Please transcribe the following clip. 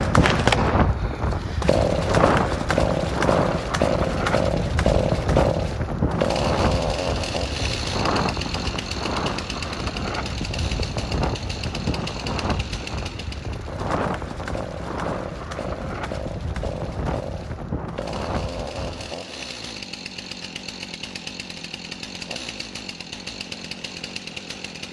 (no speech)